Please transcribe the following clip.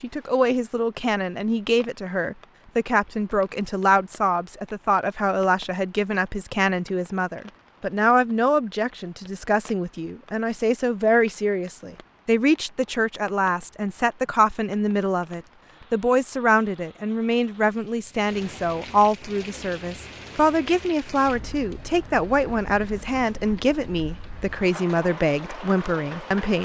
She took away his little cannon, and he gave it to her." The captain broke into loud sobs at the thought of how Elisha had given up his cannon to his mother. "But now I've no objection to discussing with you, and I say so very seriously." They reached the church at last, and set the coffin in the middle of it. The boys surrounded it, and remained reverently standing so all through the service. "Father, give me a flower too. Take that white one out of his hand and give it me," the crazy mother begged, whimpering in pain.